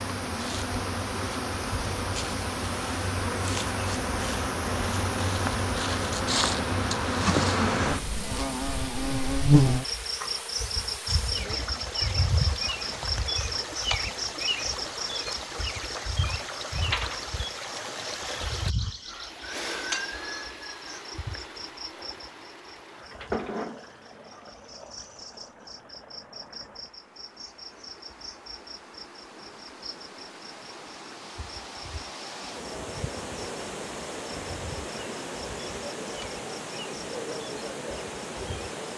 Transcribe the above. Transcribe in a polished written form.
(no speech)